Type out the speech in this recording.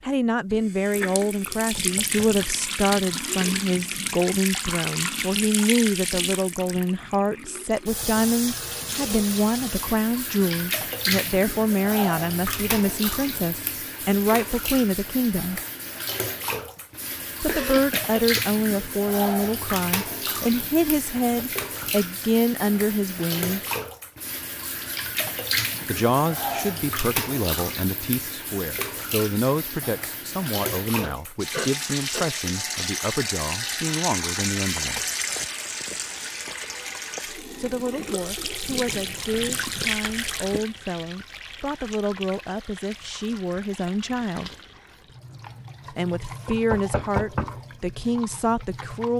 Had he not been very old and crafty, he would have started from his golden throne, for he knew that the little golden heart set with diamonds had been one of the crown jewels, and that therefore Mariana must be the missing princess, and rightful queen of the kingdom. But the bird uttered only a forlorn little cry, and hid his head again under his wings. The jaws should be perfectly level and the teeth square, though the nose projects somewhat over the mouth, which gives the impression of the upper jaw being longer than the under one. So the little dwarf, who was a good, kind old fellow, brought the little girl up as if she were his own child. And with fear in his heart, the king sought the cruel